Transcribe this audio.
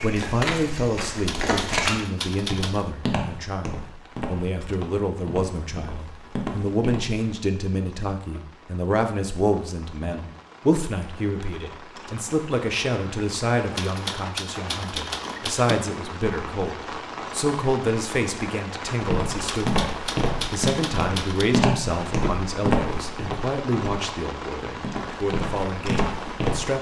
When he finally fell asleep with the dream of the Indian mother and her child, only after a little there was no child, and the woman changed into Minitaki, and the ravenous wolves into men. "Wolf Night," he repeated, and slipped like a shadow to the side of the unconscious young hunter. Besides, it was bitter cold, so cold that his face began to tingle as he stood there. The second time he raised himself upon his elbows and quietly watched the old warrior toward the fallen game, and strapped